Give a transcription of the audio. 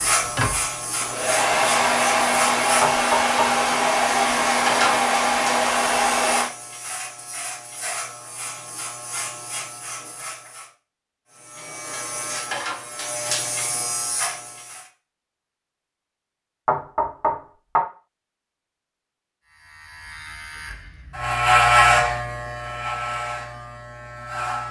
(no speech)